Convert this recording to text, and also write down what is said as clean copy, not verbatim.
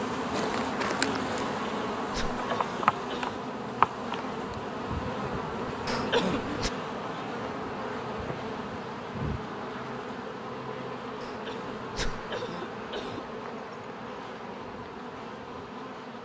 (no speech)